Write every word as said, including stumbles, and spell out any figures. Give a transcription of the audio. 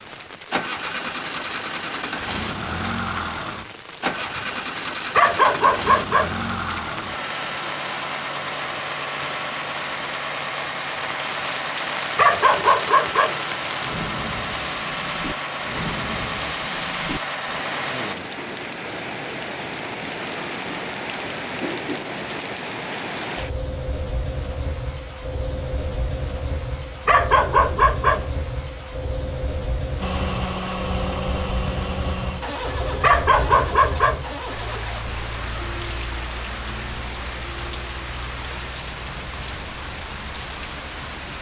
(no speech)